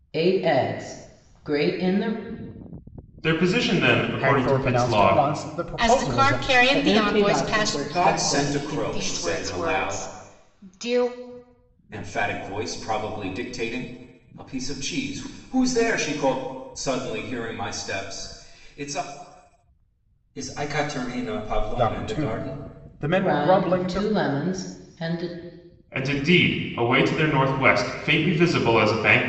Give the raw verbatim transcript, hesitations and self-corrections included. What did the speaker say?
eight eggs. Great in the... Their position then, according to Pitt's log, the as the car carrying the envoys past... God sent a crow, he said aloud. Dear... Emphatic voice, probably dictating. A piece of cheese. Who's there? She called, suddenly hearing my steps. It's a... Is Ekaterina Pavlovna in the garden? The men were grumbling two lemons and... And indeed, away to their northwest, faintly visible as a bank